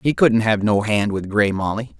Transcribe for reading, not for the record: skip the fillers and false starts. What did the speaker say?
He couldn't have no hand with Grey Molly.